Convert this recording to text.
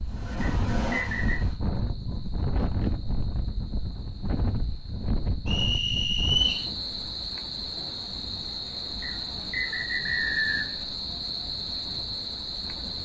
(no speech)